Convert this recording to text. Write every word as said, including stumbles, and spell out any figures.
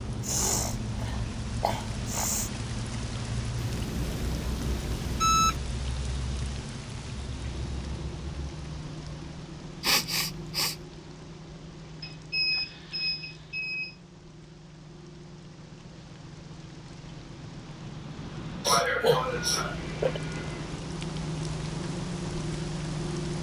Fire on inside.